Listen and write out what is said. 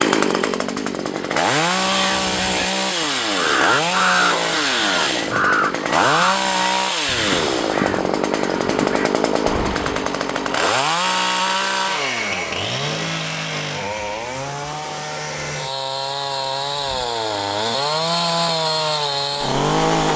(no speech)